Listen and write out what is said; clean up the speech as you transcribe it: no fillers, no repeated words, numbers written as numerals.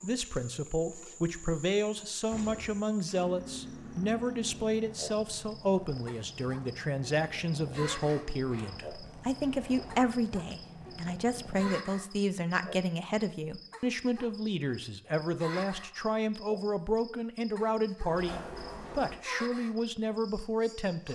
This principle, which prevails so much among zealots, never displayed itself so openly as during the transactions of this whole period. I think of you every day, and I just pray that those thieves are not getting ahead of you. Punishment of leaders is ever the last triumph over a broken and routed party, but surely was never before attempted.